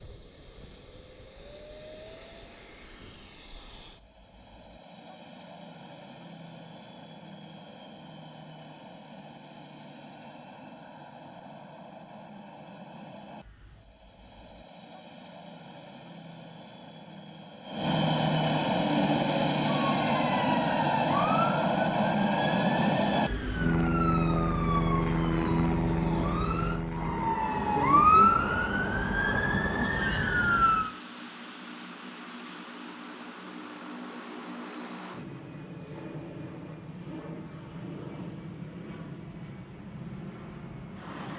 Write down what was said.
(no speech)